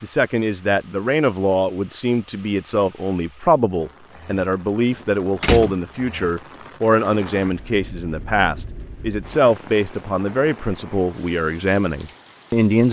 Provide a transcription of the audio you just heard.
The second is that the reign of law would seem to be itself only probable, and that our belief that it will hold in the future, or in unexamined cases in the past, is itself based upon the very principle we are examining. Indians